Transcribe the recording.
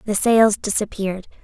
The sails disappeared,